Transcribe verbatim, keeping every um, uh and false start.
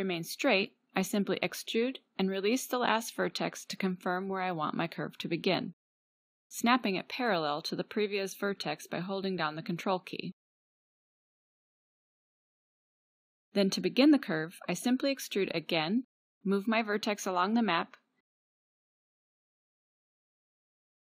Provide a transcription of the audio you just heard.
remain straight, I simply extrude and release the last vertex to confirm where I want my curve to begin, snapping it parallel to the previous vertex by holding down the Control key. Then to begin the curve, I simply extrude again, move my vertex along the map,